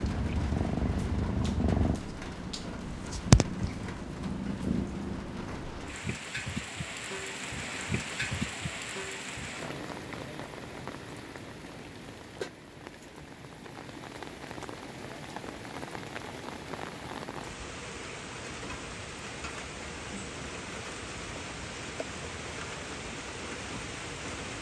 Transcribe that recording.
(no speech)